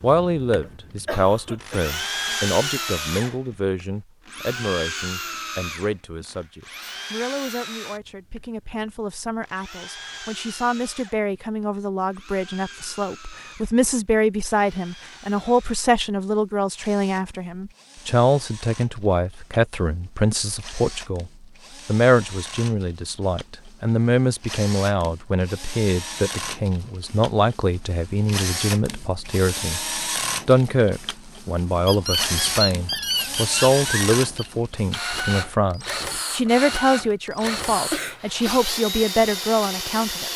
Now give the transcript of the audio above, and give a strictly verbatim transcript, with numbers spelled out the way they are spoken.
While he lived, his power stood firm, an object of mingled aversion, admiration, and dread to his subjects. Marilla was out in the orchard picking a panful of summer apples when she saw Mister Barry coming over the log bridge and up the slope, with Missus Barry beside him and a whole procession of little girls trailing after him. Charles had taken to wife Catherine, Princess of Portugal. The marriage was generally disliked, and the murmurs became loud when it appeared that the king was not likely to have any legitimate posterity. Dunkirk, won by Oliver from Spain, was sold to Louis the Fourteenth, King of France. She never tells you it's your own fault, and she hopes you'll be a better girl on account of it.